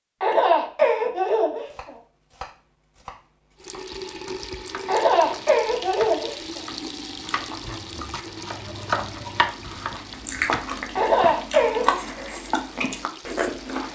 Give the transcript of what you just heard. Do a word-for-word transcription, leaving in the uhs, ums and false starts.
(no speech)